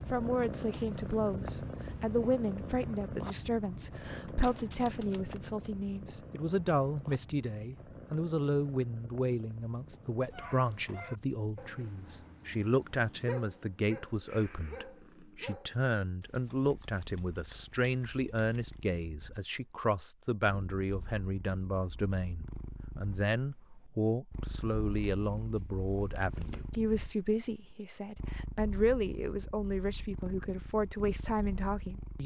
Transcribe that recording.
From words they came to blows, and the women, frightened at the disturbance, pelted Tephany with insulting names. It was a dull, misty day, and there was a low wind wailing amongst the wet branches of the old trees. She looked at him as the gate was opened. She turned and looked at him with a strangely earnest gaze as she crossed the boundary of Henry Dunbar's domain, and then walked slowly along the broad avenue. He was too busy, he said, and really it was only rich people who could afford to waste time in talking.